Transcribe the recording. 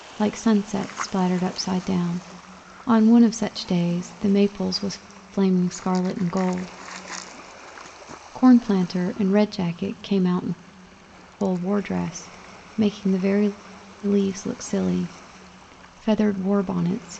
like sunsets splattered upside down. On one of such days the maples was flaming scarlet and gold. Cornplanter and Red Jacket came out in full war dress, making the very leaves look silly. Feathered war bonnets